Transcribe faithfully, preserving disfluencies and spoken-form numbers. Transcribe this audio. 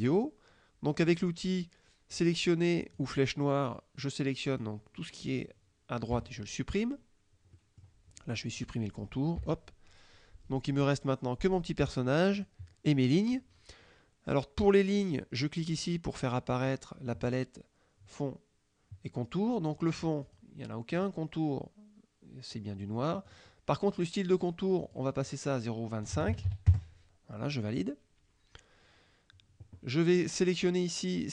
Donc avec l'outil sélectionner ou flèche noire, je sélectionne donc tout ce qui est à droite et je le supprime. Là je vais supprimer le contour, hop. Donc il me reste maintenant que mon petit personnage et mes lignes. Alors pour les lignes, je clique ici pour faire apparaître la palette fond et contour. Donc le fond, il n'y en a aucun, contour, c'est bien du noir. Par contre le style de contour, on va passer ça à zéro virgule vingt-cinq. Voilà, je valide. Je vais sélectionner ici